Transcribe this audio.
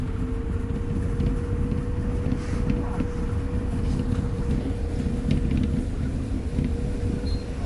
(no speech)